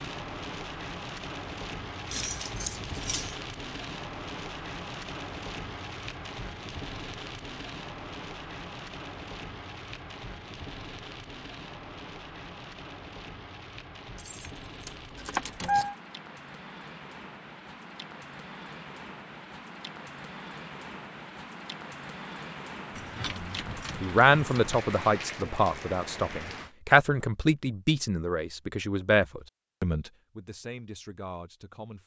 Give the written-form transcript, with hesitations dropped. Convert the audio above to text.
We ran from the top of the heights to the park without stopping, Catherine completely beaten in the race because she was barefoot, with the same disregard to common